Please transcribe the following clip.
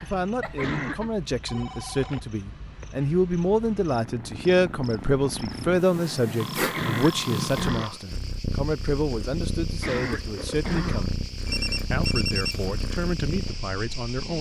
If I am not in, Comrade Jackson is certain to be, and he will be more than delighted to hear Comrade Preble speak further on the subject of which he is such a master. Comrade Preble was understood to say that he would certainly come. Alfred, therefore, determined to meet the pirates on their own